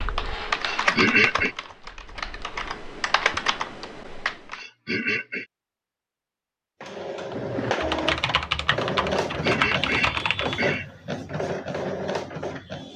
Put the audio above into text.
(no speech)